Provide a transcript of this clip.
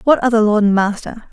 What other lord and master